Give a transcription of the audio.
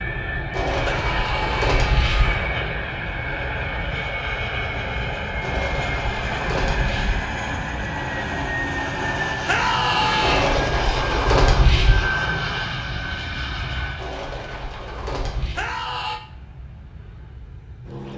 (no speech)